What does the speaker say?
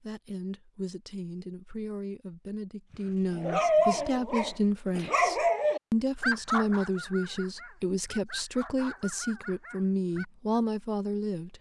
That end was attained in a priory of Benedictine nuns established in France. In deference to my mother's wishes, it was kept strictly a secret from me while my father lived.